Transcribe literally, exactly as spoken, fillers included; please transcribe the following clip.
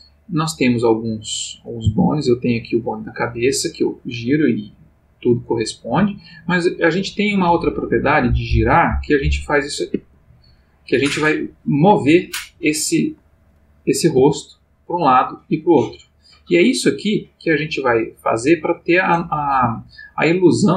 Nós temos alguns, alguns bones, eu tenho aqui o bone da cabeça, que eu giro e tudo corresponde, mas a gente tem uma outra propriedade de girar, que a gente faz isso aqui, que a gente vai mover esse, esse rosto para um lado e para o outro. E é isso aqui que a gente vai fazer para ter a, a, a ilusão